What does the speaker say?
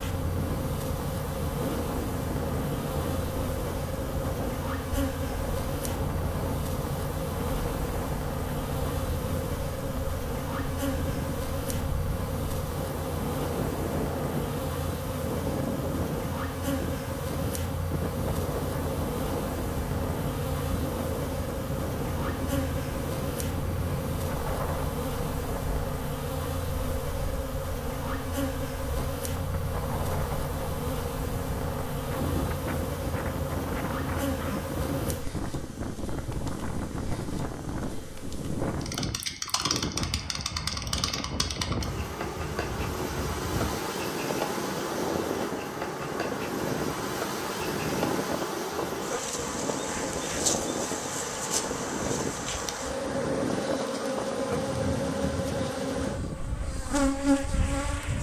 (no speech)